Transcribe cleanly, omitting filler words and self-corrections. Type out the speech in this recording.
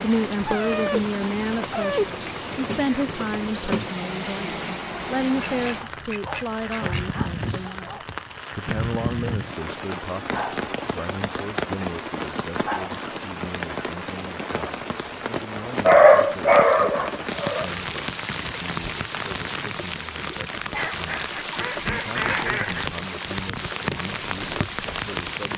The new emperor was a mere man of pleasure, and spent his time in personal enjoyment, letting affairs of state slide on as best they might. The Panelon minister stood talking, driving towards Gimlet with his gesture of evening and drinking the cup, with an element of